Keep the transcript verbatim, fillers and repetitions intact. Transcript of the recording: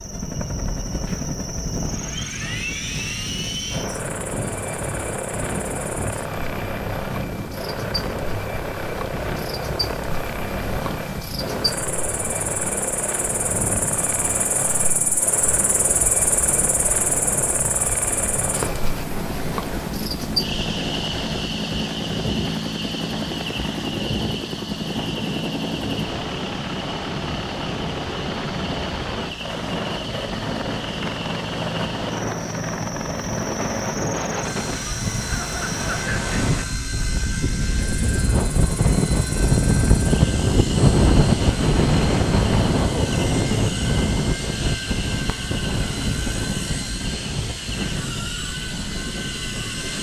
(no speech)